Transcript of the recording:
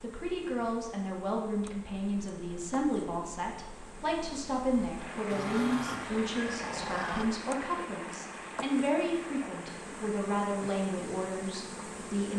The pretty girls and their well-groomed companions of the assembly ball set liked to stop in there for their rings, brooches, scarfpins, or cufflinks, and very frequent were the rather languid orders, the